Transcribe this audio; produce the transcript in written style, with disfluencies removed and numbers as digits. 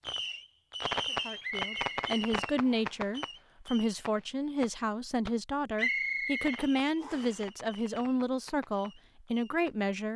Hartfield, and his good nature, from his fortune, his house, and his daughter, he could command the visits of his own little circle in a great measure